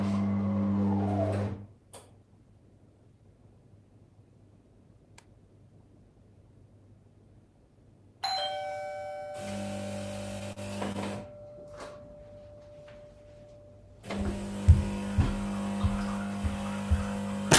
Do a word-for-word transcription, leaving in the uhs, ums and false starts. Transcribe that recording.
(no speech)